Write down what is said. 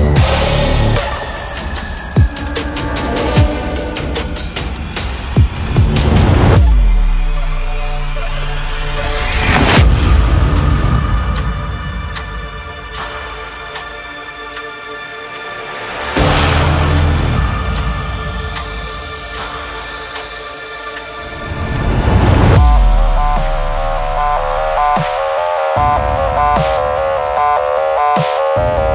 (no speech)